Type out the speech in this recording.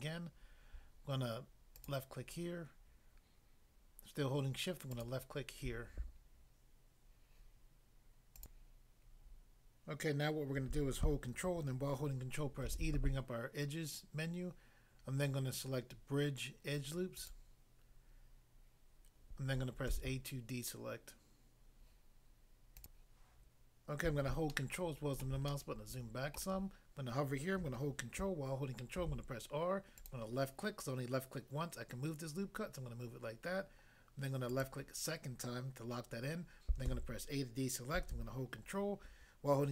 Again, I'm going to left click here. Still holding shift, I'm going to left click here. Okay, now what we're going to do is hold control, and then while holding control, press E to bring up our edges menu. I'm then going to select bridge edge loops. I'm then going to press A to deselect. Okay, I'm going to hold control as well as the mouse button to zoom back some. I'm going to hover here, I'm going to hold control. While holding control, I'm going to press R. I'm going to left click, so only left click once. I can move this loop cut, so I'm going to move it like that. I'm then going to left click a second time to lock that in. I'm then going to press A to deselect. I'm going to hold control. While holding